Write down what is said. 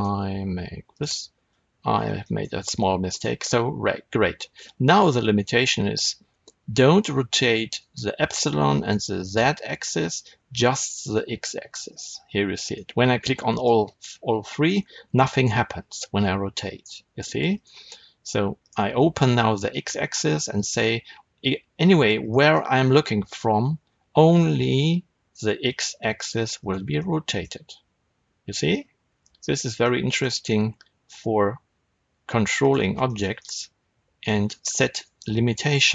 I make this. I have made a small mistake. So great. Now the limitation is don't rotate the epsilon and the z-axis, just the x-axis. Here you see it. When I click on all three, nothing happens when I rotate. You see? So I open now the x-axis and say, anyway, where I'm looking from, only the x-axis will be rotated. You see? This is very interesting for controlling objects and set limitations.